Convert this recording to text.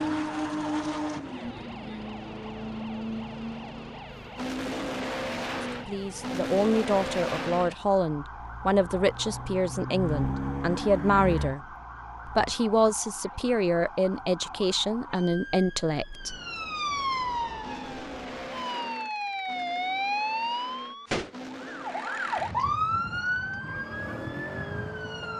Please, the only daughter of Lord Holland, one of the richest peers in England, and he had married her. But he was his superior in education and in intellect.